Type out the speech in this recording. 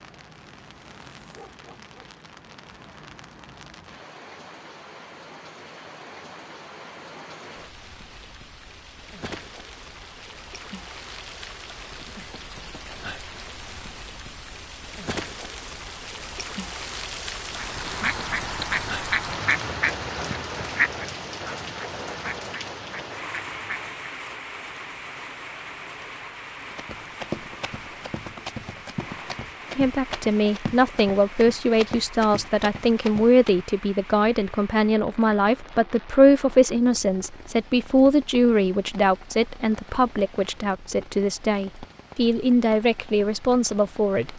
Come back to me. Nothing will persuade you stars that I think him worthy to be the guide and companion of my life, but the proof of his innocence, set before the jury which doubts it, and the public which doubts it to this day. Feel indirectly responsible for it.